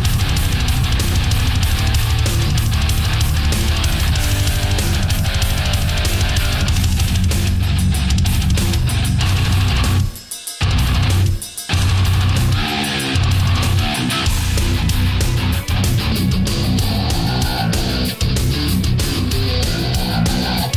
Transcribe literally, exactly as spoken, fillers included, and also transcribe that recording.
(no speech)